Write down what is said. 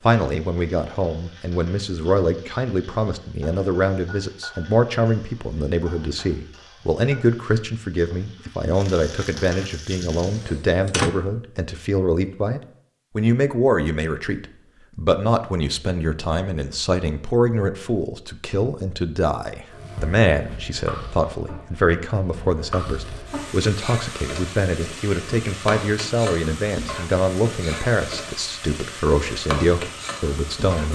Finally, when we got home, and when Mrs. Roylake kindly promised me another round of visits, and more charming people in the neighborhood to see, will any good Christian forgive me if I own that I took advantage of being alone to damn the neighborhood and to feel relieved by it? When you make war, you may retreat, but not when you spend your time in inciting poor ignorant fools to kill and to die. The man, she said thoughtfully, and very calm before this outburst, was intoxicated with vanity. He would have taken 5 years' salary in advance and gone on loafing in Paris, this stupid, ferocious Indio, filled with stone.